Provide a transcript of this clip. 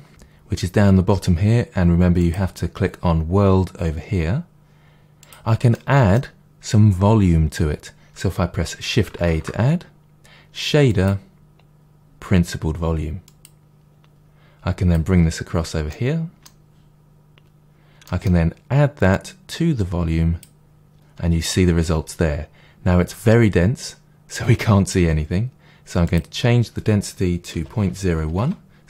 which is down the bottom here, and remember you have to click on world over here, I can add some volume to it. So if I press Shift A to add, shader, principled volume. I can then bring this across over here. I can then add that to the volume, and you see the results there. Now it's very dense, so we can't see anything. So I'm going to change the density to 0.01,